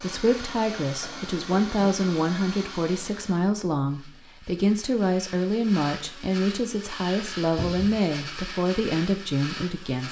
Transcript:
The Swift Tigris, which is 1,146 miles long, begins to rise early in March and reaches its highest level in May, before the end of June it again